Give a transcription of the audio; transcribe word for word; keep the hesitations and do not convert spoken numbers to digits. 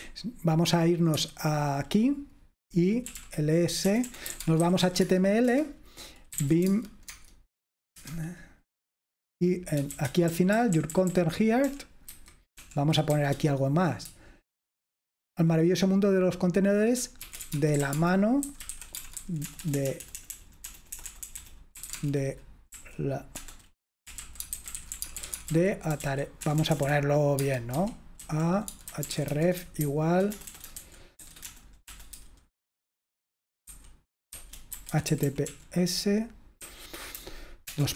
Vamos a irnos aquí y ls, nos vamos a H T M L, Vim, y aquí al final, your content here, vamos a poner aquí algo más. Al maravilloso mundo de los contenedores de la mano de, de la de Atare. Vamos a ponerlo bien, ¿no? A href igual https dos